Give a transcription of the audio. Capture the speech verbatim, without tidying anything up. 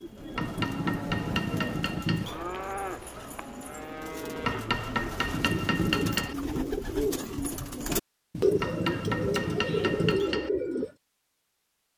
(no speech)